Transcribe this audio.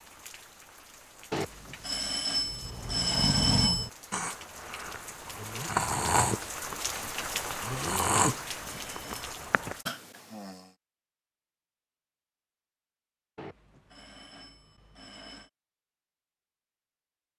(no speech)